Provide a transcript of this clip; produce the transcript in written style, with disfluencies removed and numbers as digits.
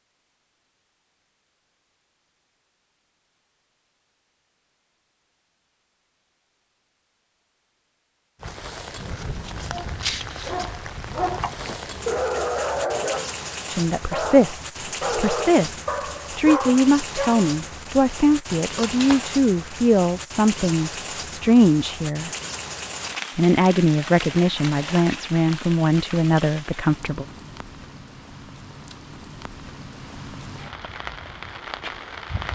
And that persists. Teresa, you must tell me. Do I fancy it, or do you too feel something strange here? In an agony of recognition, my glance ran from one to another of the comfortable.